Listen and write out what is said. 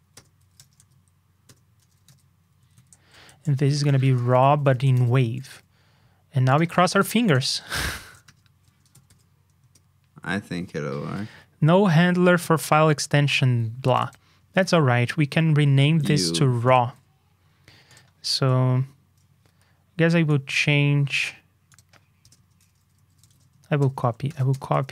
And this is going to be raw, but in wave. And now we cross our fingers. I think it'll work. No handler for file extension, blah. That's all right. We can rename this to raw. So I guess I will change. I will copy